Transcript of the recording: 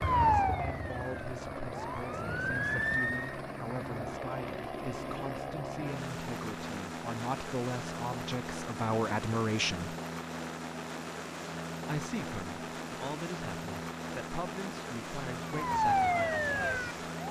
all his principles and sense of duty, however inspired, his constancy and integrity are not the less objects of our admiration. I see, Colonel, all that is happening, that Providence requires great sacrifices.